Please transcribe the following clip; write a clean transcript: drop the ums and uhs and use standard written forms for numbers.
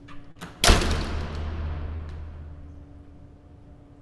(no speech)